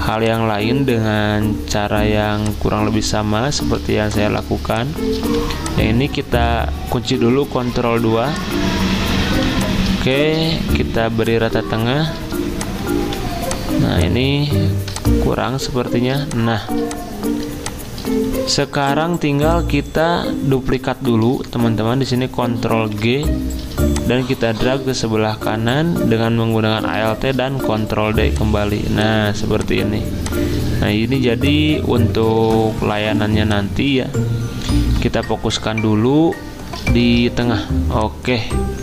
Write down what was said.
hal yang lain dengan cara yang kurang lebih sama seperti yang saya lakukan. Yang ini kita kunci dulu Ctrl 2. Oke, kita beri rata tengah. Nah, ini kurang sepertinya. Nah, sekarang tinggal kita duplikat dulu teman-teman. Di sini Ctrl G dan kita drag ke sebelah kanan dengan menggunakan Alt dan Ctrl D kembali. Nah, seperti ini. Nah, ini jadi untuk layanannya nanti ya. Kita fokuskan dulu di tengah. Oke.